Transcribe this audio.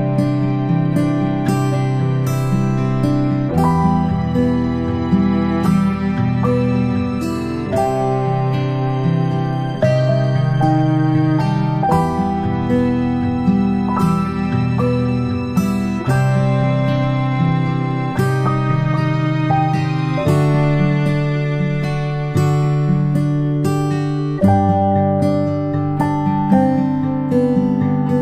(no speech)